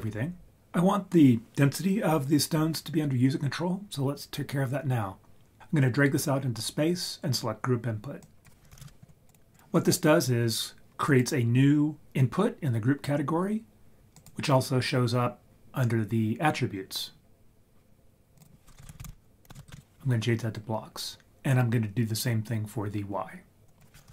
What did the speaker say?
everything. I want the density of these stones to be under user control, so let's take care of that now. I'm going to drag this out into space and select group input. What this does is creates a new input in the group category, which also shows up under the attributes. I'm going to change that to blocks, and I'm going to do the same thing for the Y.